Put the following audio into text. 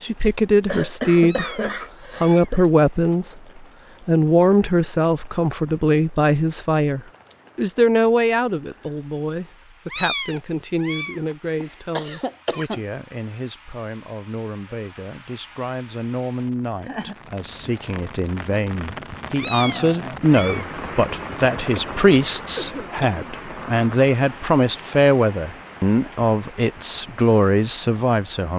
She picketed her steed, hung up her weapons, and warmed herself comfortably by his fire. "Is there no way out of it, old boy?" the captain continued in a grave tone. Whittier, in his poem of Norumbega, describes a Norman knight as seeking it in vain. He answered, no, but that his priests had, and they had promised fair weather. Of its glories survived Sir